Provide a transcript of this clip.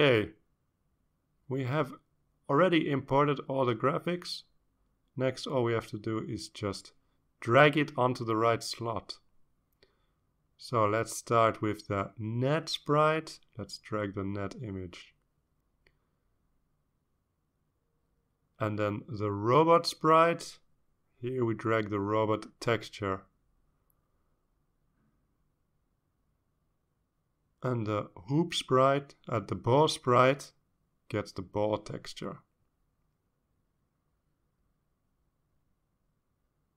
Okay, we have already imported all the graphics. Next, all we have to do is just drag it onto the right slot. So let's start with the net sprite. Let's drag the net image. And then the robot sprite. Here we drag the robot texture. And the hoop sprite at the ball sprite gets the ball texture.